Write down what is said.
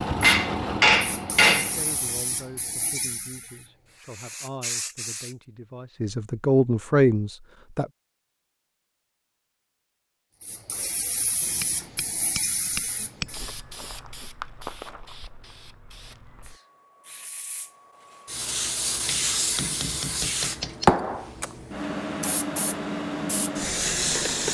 Gazing on those forbidden beauties shall have eyes for the dainty devices of the golden frames that